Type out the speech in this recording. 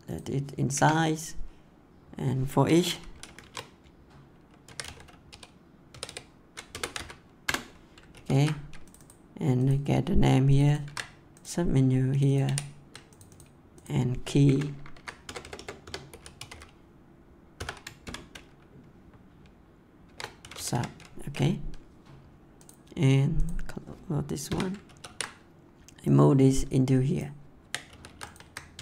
let it in size, and for each okay, and get the name here, submenu here, and key. Sub, okay, and close this one. I move this into here.